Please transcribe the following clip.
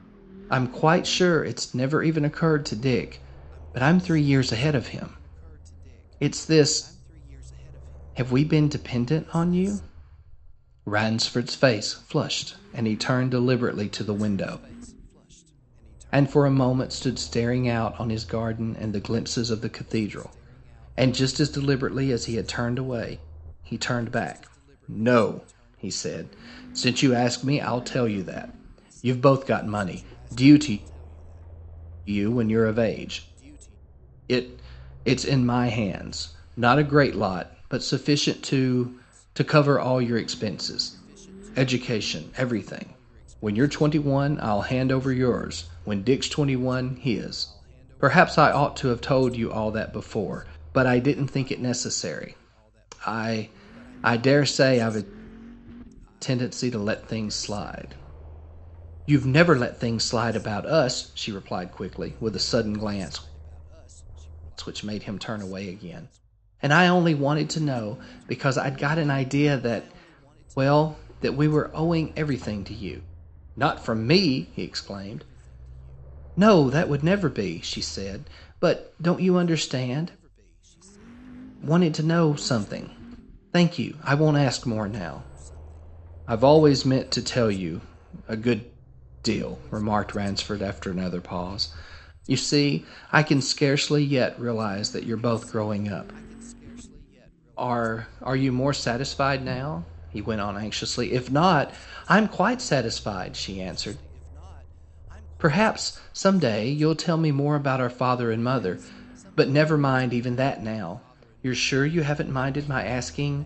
I'm quite sure it's never even occurred to Dick, but I'm 3 years ahead of him. It's this: have we been dependent on you? Ransford's face flushed, and he turned deliberately to the window, and for a moment stood staring out on his garden and the glimpses of the cathedral. And just as deliberately as he had turned away, he turned back. "No," he said. "Since you ask me, I'll tell you that. You've both got money due to you when you're of age. It's in my hands. Not a great lot, but sufficient to cover all your expenses. Education, everything. When you're 21, I'll hand over yours. When Dick's 21, his. Perhaps I ought to have told you all that before, but I didn't think it necessary. I dare say I've a tendency to let things slide." "You've never let things slide about us," she replied quickly, with a sudden glance which made him turn away again. "And I only wanted to know because I'd got an idea that we were owing everything to you." "Not from me!" he exclaimed. "No, that would never be," she said. "But don't you understand? Wanted to know something. Thank you. I won't ask more now." "I've always meant to tell you a good deal," remarked Ransford after another pause. "You see, I can scarcely yet realize that you're both growing up." Are you more satisfied now?" he went on anxiously. "If not, I'm quite satisfied," she answered. "Perhaps some day you'll tell me more about our father and mother, but never mind even that now. You're sure you haven't minded my asking